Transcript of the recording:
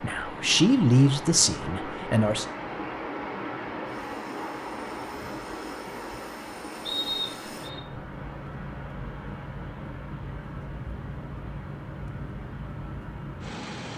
Now, she leaves the scene, and our...